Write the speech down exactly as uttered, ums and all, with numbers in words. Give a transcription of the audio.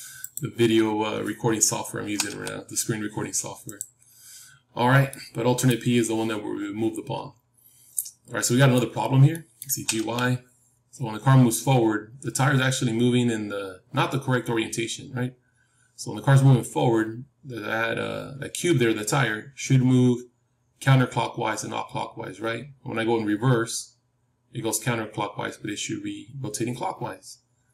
the video uh, recording software I'm using right now, the screen recording software. Alright, but alternate P is the one that will remove the pawn. Alright, so we got another problem here. You see G Y. So when the car moves forward, the tire is actually moving in the, not the correct orientation, right? So when the car's moving forward, that, uh, that cube there, the tire, should move counterclockwise and not clockwise, right? When I go in reverse, it goes counterclockwise, but it should be rotating clockwise.